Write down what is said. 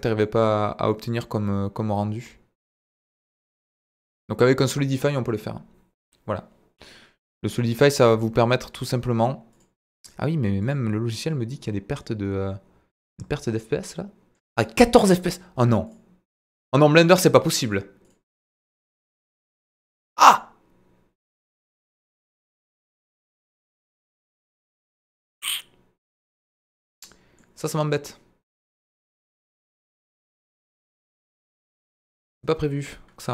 t'arrivais pas à obtenir comme rendu. Donc avec un Solidify, on peut le faire. Voilà. Le Solidify, ça va vous permettre tout simplement... Ah oui, mais même le logiciel me dit qu'il y a des pertes d'FPS là. Ah, 14 FPS. Oh non. Oh non, Blender, c'est pas possible. Ah! Ça m'embête. C'est pas prévu que ça